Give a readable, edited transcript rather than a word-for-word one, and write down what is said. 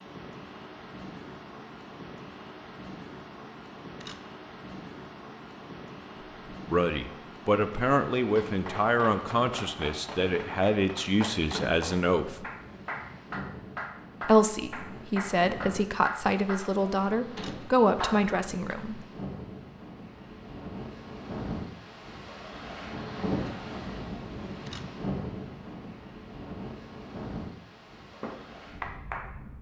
Ruddy, but apparently with entire unconsciousness that it had its uses as an oath. "Elsie," he said as he caught sight of his little daughter, "go up to my dressing room."